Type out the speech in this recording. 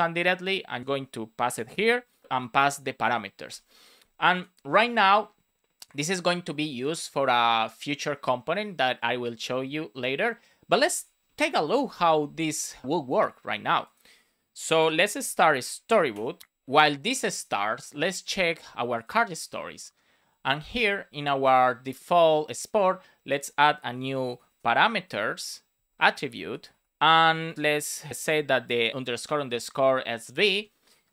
And directly, I'm going to pass it here and pass the parameters. And right now, this is going to be used for a future component that I will show you later. But let's take a look how this will work right now. So let's start Storybook. While this starts, let's check our card stories. And here in our default export, let's add a new parameters attribute. And let's say that the __SB